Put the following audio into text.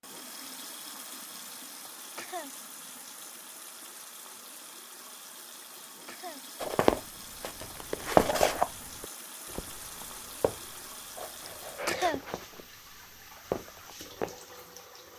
(no speech)